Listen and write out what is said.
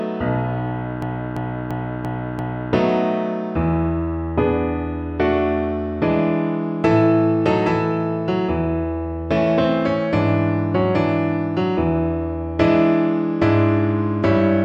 (no speech)